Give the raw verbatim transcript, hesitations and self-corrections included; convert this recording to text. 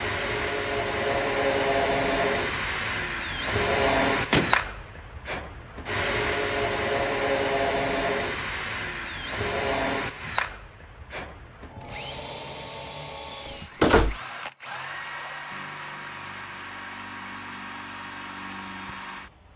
(no speech)